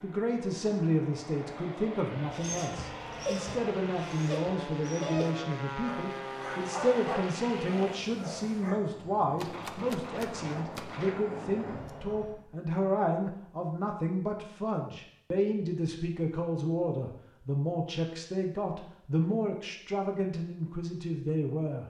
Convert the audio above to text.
The Great Assembly of the States could think of nothing else. Instead of enacting laws for the regulation of the people, instead of consulting what should seem most wise, most excellent, they could think, talk, and harangue of nothing but fudge. Vain did the Speaker call to order. The more checks they got, the more extravagant and inquisitive they were.